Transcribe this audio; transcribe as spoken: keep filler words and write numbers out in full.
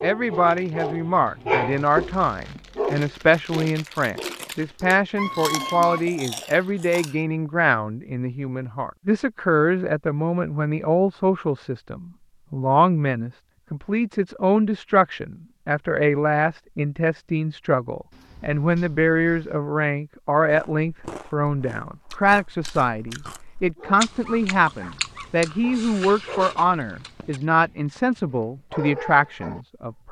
Everybody has remarked that in our time, and especially in France, this passion for equality is every day gaining ground in the human heart. This occurs at the moment when the old social system, long menaced, completes its own destruction after a last intestine struggle, and when the barriers of rank are at length thrown down. In democratic society, it constantly happens that he who works for honor is not insensible to the attractions of